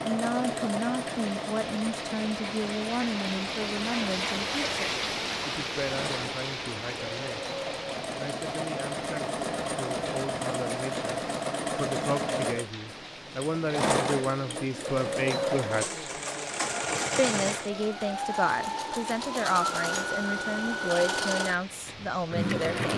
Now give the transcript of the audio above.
and now I could not think what means trying to give a warning and improve remembrance in the future. It is better than trying to hide a mess. I certainly am thankful to Old Mother Nature for the crop she gave me. I wonder if every one of these 12 eggs will hatch. Saying this, they gave thanks to God, presented their offerings, and returned with joy to announce the omen to their king.